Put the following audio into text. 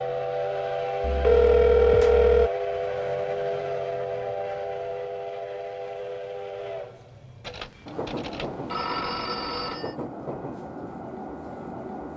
(no speech)